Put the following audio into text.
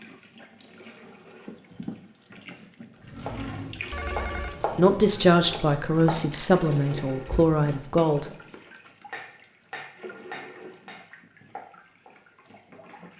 Not discharged by corrosive sublimate or chloride of gold.